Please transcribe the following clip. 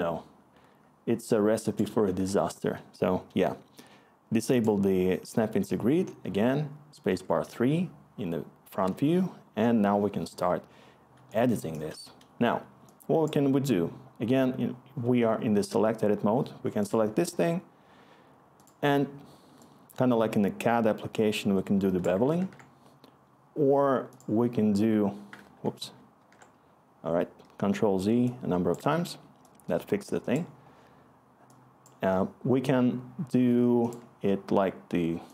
No, it's a recipe for a disaster. So yeah, disable the snap into grid again, spacebar 3 in the front view, and now we can start editing this. Now, what can we do? Again, we are in the select edit mode. We can select this thing, and kind of like in the CAD application, we can do the beveling, or we can do, whoops, all right, Control Z a number of times. That fixed the thing. We can do it like the